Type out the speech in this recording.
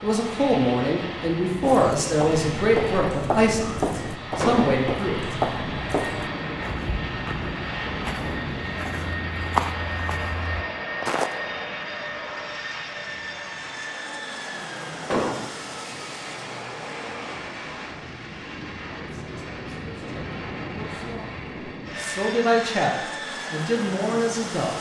It was a cold morning, and before us there was a great berg of ice on it, some way through it. So did I chat, and did mourn as a dove.